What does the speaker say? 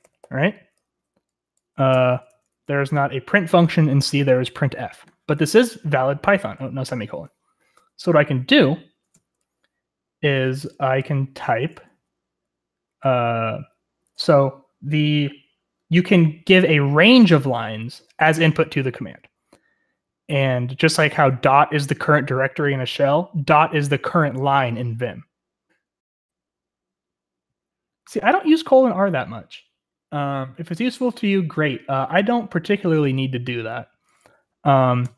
right? There is not a print function in C. There is printf. But this is valid Python. Oh, no semicolon. So what I can do is I can type. You can give a range of lines as input to the command. And just like how dot is the current directory in a shell, dot is the current line in Vim. See, I don't use :r that much. If it's useful to you, great. I don't particularly need to do that.